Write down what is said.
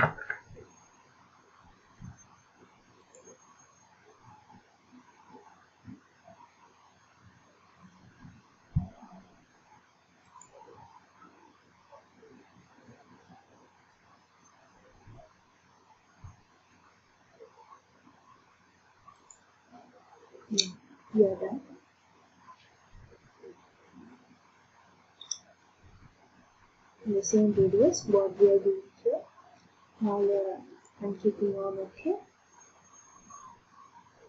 Giờ đó in the same videos what we are doing here. Now I'm keeping on. Okay.